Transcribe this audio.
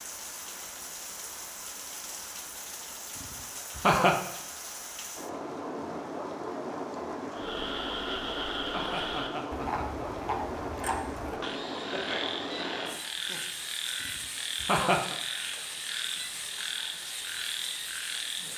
(no speech)